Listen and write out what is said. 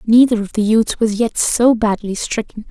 Neither of the youths was yet so badly stricken